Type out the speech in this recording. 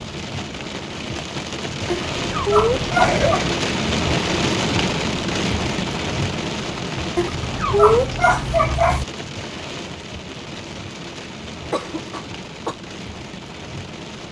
(no speech)